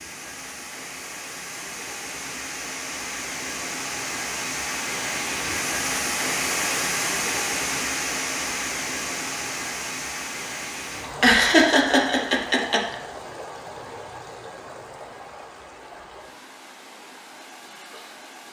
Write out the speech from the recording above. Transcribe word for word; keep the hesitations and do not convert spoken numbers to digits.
(no speech)